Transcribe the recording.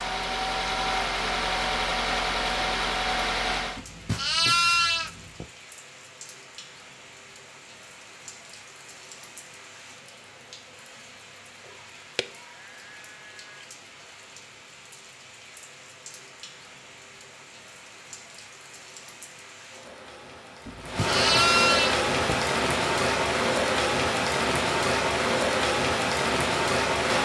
(no speech)